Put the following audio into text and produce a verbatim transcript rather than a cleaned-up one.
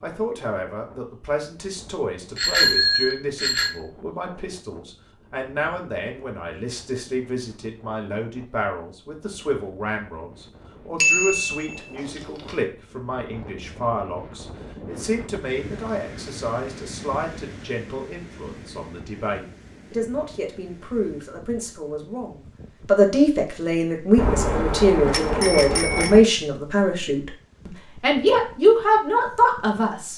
I thought, however, that the pleasantest toys to play with during this interval were my pistols, and now and then, when I listlessly visited my loaded barrels with the swivel ramrods, or drew a sweet musical click from my English firelocks, it seemed to me that I exercised a slight and gentle influence on the debate. It has not yet been proved that the principle was wrong, but the defect lay in the weakness of the materials employed in the formation of the parachute. And yet you have not thought of us.